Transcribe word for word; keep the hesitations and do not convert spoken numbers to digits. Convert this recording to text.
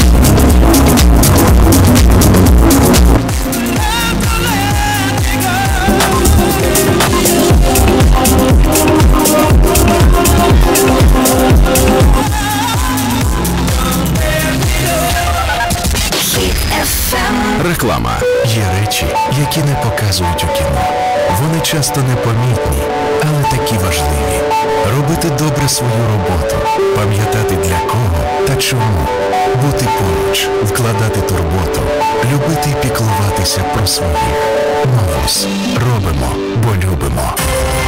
Реклама. Є речі, які не показують у кіно. Вони часто непомітні, але такі важливі. Робити добре свою роботу, пам'ятати для кого та чому, бути поруч, вкладати турботу, любити і піклуватися про своїх. Новус. Робимо, бо любимо.